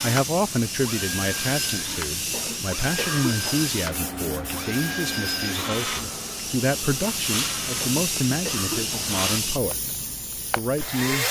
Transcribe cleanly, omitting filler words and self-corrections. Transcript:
I have often attributed my attachment to, my passion and enthusiasm for, the dangerous mysteries of ocean, to that production of the most imaginative of modern poets. To write to you,